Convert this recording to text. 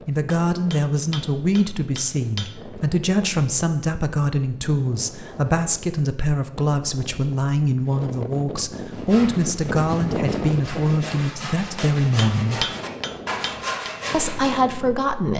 In the garden there was not a weed to be seen, and to judge from some dapper gardening tools, a basket and a pair of gloves which were lying in one of the walks, old Mr. Garland had been at work in it that very morning. Yes, I had forgotten